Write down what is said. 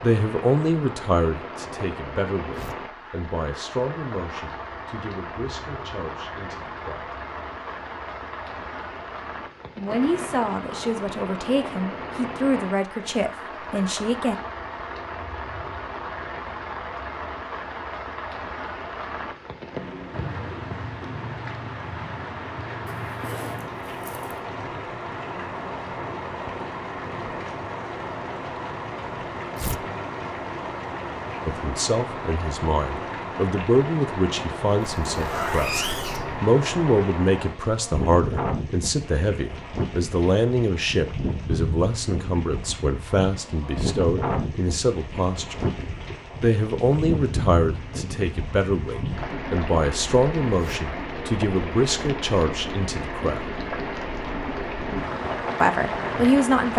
They have only retired to take a better wind, and by a stronger motion to do a brisker charge into the crowd. When he saw that she was about to overtake him, he threw the red kerchief, then she again. Of himself and his mind, of the burden with which he finds himself oppressed. Motion would make it press the harder, and sit the heavier, as the landing of a ship is of less encumbrance when fast and bestowed in a settled posture. They have only retired to take a better wind, and by a stronger motion to give a brisker charge into the crowd. However, when he was not